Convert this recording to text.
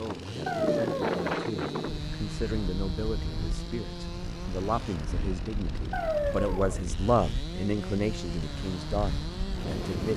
considering the nobility of his spirit, the loftiness of his dignity, but it was his love and inclination to the king's daughter, and to this